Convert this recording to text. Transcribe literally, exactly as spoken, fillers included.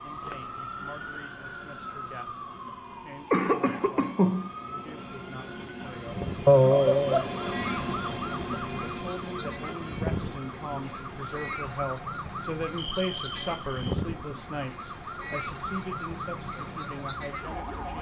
in pain, Marguerite dismissed her guests, changed her way of life. It was not her own. They told him that only rest and calm could preserve her health, so that in place of supper and sleepless nights, I succeeded in substituting a hygienic